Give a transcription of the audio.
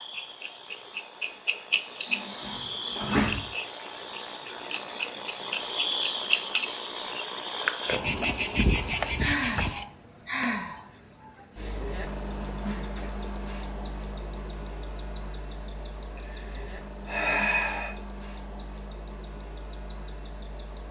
(no speech)